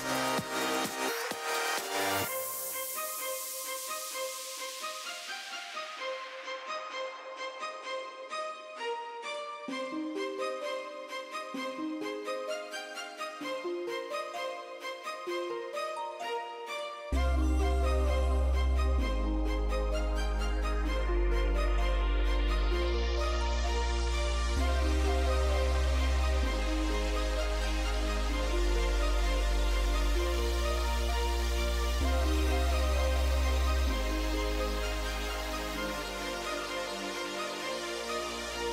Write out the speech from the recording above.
(no speech)